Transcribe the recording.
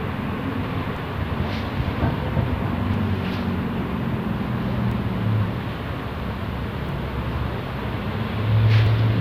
(no speech)